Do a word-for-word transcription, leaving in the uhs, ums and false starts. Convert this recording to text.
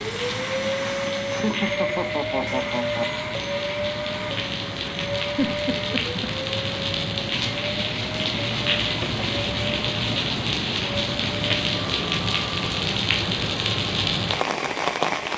(no speech)